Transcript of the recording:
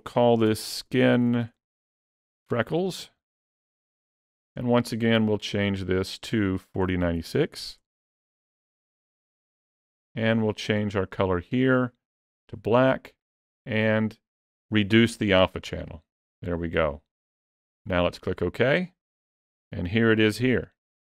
call this skin freckles. And once again, we'll change this to 4096. And we'll change our color here to black and reduce the alpha channel. There we go. Now let's click OK. And here it is here.